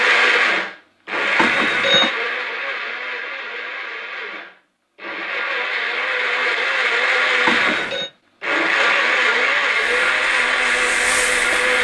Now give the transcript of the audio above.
(no speech)